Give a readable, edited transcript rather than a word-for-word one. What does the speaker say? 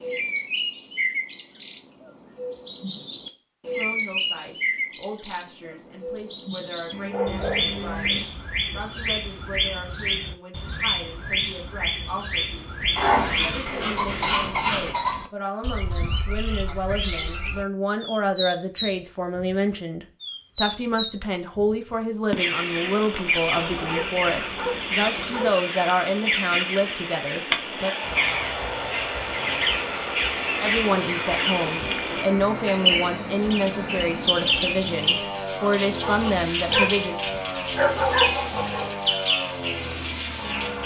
Rural hillsides, old pastures, and places where there are great bears can thrive. Rocky ledges where there are caves in which to hide and plenty of rest also do. Every city has its own trade, but all among them, women as well as men, learn one or other of the trades formerly mentioned. Tufty must depend wholly for his living on the little people of the Green Forest. Thus do those that are in the towns live together, but everyone eats at home, and no family wants any necessary sort of provision, for it is from them that provision